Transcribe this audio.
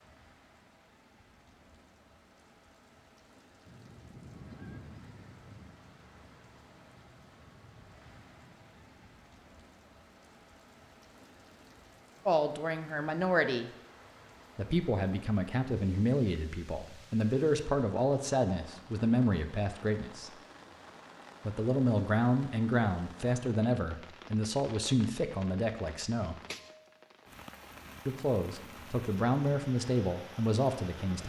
During her minority. The people had become a captive and humiliated people, and the bitterest part of all its sadness was the memory of past greatness. But the little mill ground and ground faster than ever, and the salt was soon thick on the deck like snow. The clothes took the brown mare from the stable and was off to the king's town.